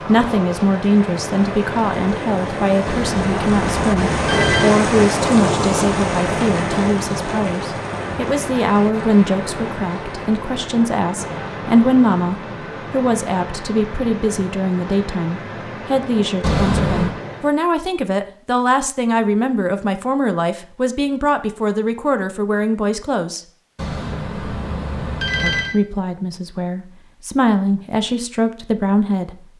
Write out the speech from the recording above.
Nothing is more dangerous than to be caught and held by a person who cannot swim, or who is too much disabled by fear to use his powers. It was the hour when jokes were cracked and questions asked, and when Mamma, who was apt to be pretty busy during the daytime, had leisure to answer them. For now I think of it, the last thing I remember of my former life was being brought before the recorder for wearing boys' clothes, replied Mrs. Ware, smiling as she stroked the brown head.